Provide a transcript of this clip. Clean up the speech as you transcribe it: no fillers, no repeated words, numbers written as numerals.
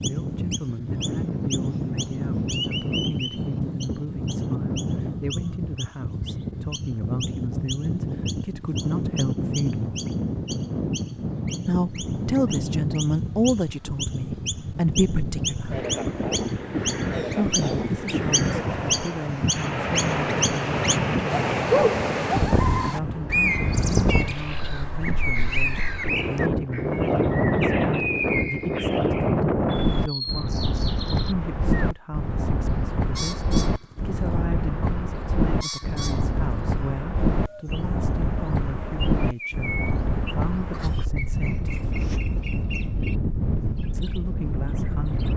The old gentleman then handed the old lady out, and after looking at him with an approving smile, they went into the house. Talking about him as they went, Kit could not help feeling, "Now tell this gentleman all that you told me, and be particular." Broken with this assurance, the figure in the house then went on their way to Edinburgh. Without encountering any remarkable adventure on the way, or meeting a murder or accident, the exact counterpart of his old wife, to whom he bestowed half a sixpence for the bracelet, Kit arrived in course of time at the Carings' house, where, to the lasting horror of human nature, he found the box in safety. Its little looking-glass hung